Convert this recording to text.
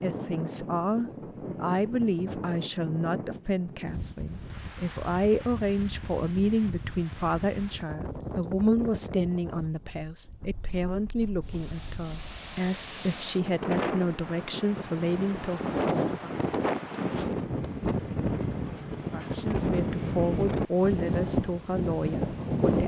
As things are, I believe I shall not offend Catherine if I arrange for a meeting between father and child." A woman was standing on the path, apparently looking at her, as if she had no directions relating to her correspondence. Instructions were to forward all letters to her lawyer, would the